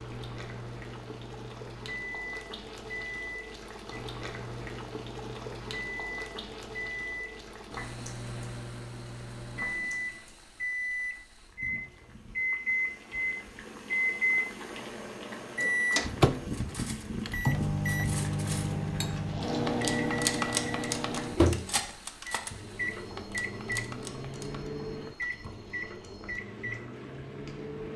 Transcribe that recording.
(no speech)